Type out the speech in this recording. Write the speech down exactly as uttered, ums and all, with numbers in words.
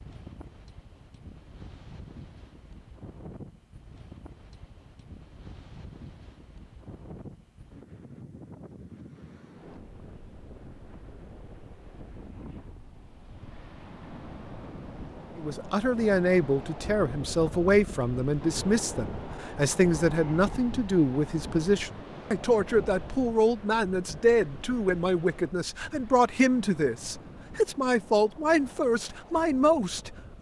He was utterly unable to tear himself away from them and dismiss them as things that had nothing to do with his position. I tortured that poor old man that's dead, too, in my wickedness, and brought him to this. It's my fault, mine first, mine most.